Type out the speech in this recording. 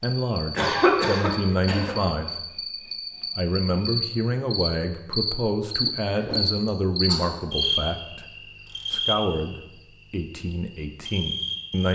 Enlarged, 1795. I remember hearing a wag propose to add as another remarkable fact, Scoured, 1818.